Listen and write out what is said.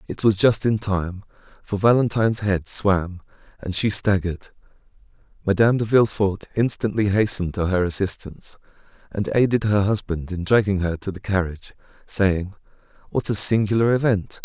It was just in time, for Valentine's head swam, and she staggered. Madame de Villefort instantly hastened to her assistance, and aided her husband in dragging her to the carriage, saying, "What a singular event!